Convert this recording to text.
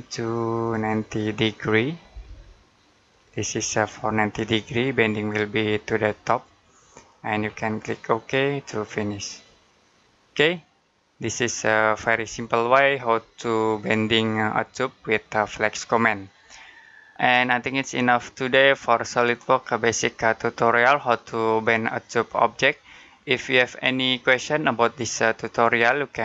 to 90 degree. This is for 90 degree, bending will be to the top, and you can click OK to finish. Okay, this is a very simple way how to bending a tube with a flex command. And I think it's enough today for SolidWorks basic tutorial how to bend a tube object. If you have any question about this tutorial, you can